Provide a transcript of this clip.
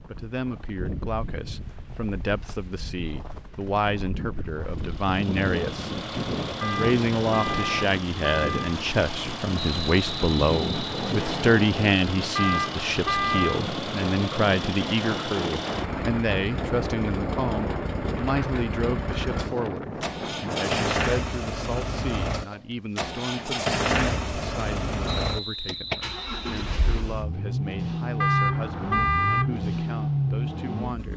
But to them appeared Glaucus from the depths of the sea, the wise interpreter of divine Nereus, and raising aloft his shaggy head and chest from his waist below, with sturdy hand he seized the ship's keel, and then cried to the eager crew, and they, trusting in the calm, mightily drove the ship forward, and as she sped through the salt sea not even the storm could bring Poseidon to have overtaken her, since through love has made Hylas her husband, on whose account those two wandered